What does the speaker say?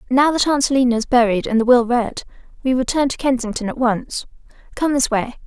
Now that Aunt Selina is buried and the will read, we return to Kensington at once. Come this way.